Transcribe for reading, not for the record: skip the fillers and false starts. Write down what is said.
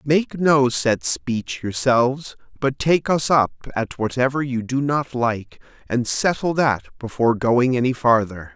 Make no set speech yourselves, but take us up at whatever you do not like, and settle that before going any farther.